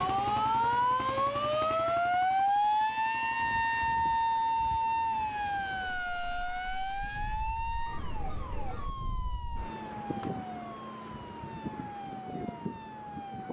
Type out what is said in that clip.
(no speech)